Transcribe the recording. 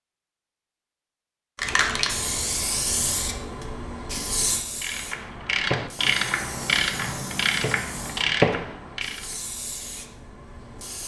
(no speech)